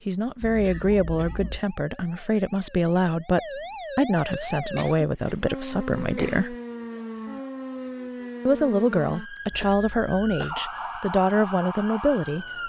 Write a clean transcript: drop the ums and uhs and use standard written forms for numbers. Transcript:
He's not very agreeable or good-tempered. I'm afraid it must be allowed, but I'd not have sent him away without a bit of supper, my dear." It was a little girl, a child of her own age, the daughter of one of the nobility,